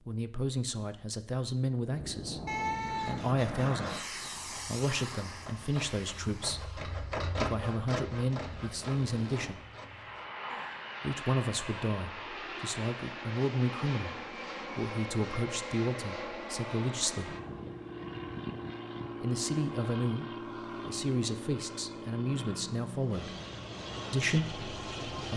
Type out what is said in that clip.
when the opposing side has 1,000 men with axes, and I 1,000. I'll rush at them and finish those troops. If I have 100 men with slings in addition, each one of us would die, just like an ordinary criminal, were he to approach the altar sacrilegiously. In the city of Anu, a series of feasts and amusements now followed. In addition,